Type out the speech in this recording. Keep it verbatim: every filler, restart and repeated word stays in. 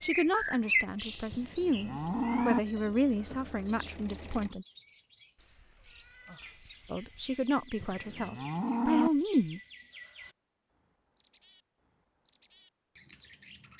She could not understand his present feelings, whether he were really suffering much from disappointment. She could not be quite herself. By all means.